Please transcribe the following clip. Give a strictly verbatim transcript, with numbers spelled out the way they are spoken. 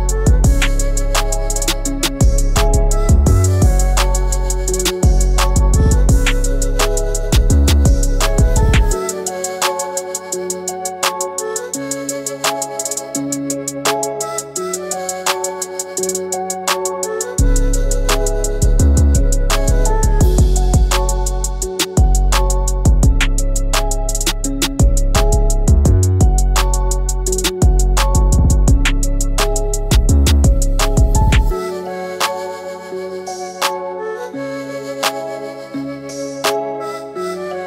(no speech)